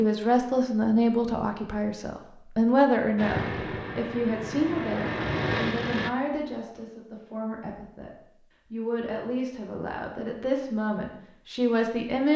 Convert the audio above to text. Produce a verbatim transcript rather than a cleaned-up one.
She was restless and unable to occupy herself. And whether or no, if you had seen her there, and then admired the justice of the former epithet, you would at least have allowed that at this moment she was the image